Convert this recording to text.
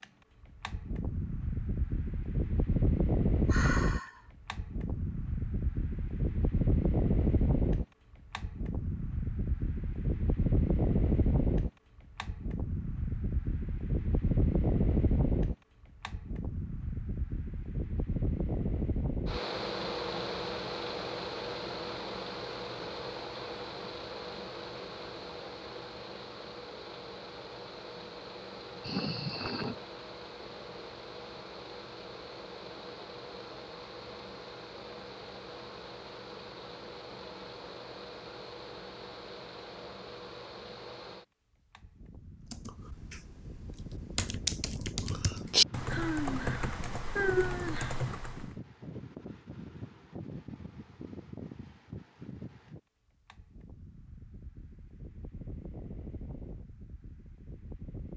(no speech)